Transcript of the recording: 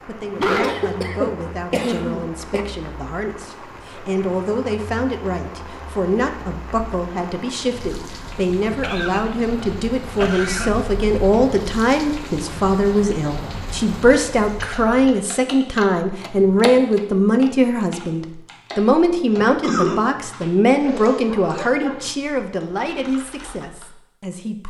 But they would not let me go without a general inspection of the harness. And although they found it right, for not a buckle had to be shifted, they never allowed him to do it for himself again. All the time, his father was ill. She burst out crying a second time and ran with the money to her husband. The moment he mounted the box, the men broke into a hearty cheer of delight at his success. As he